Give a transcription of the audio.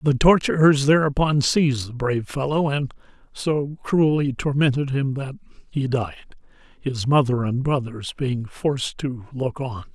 The torturers thereupon seized the brave fellow and so cruelly tormented him that he died, his mother and brothers being forced to look on.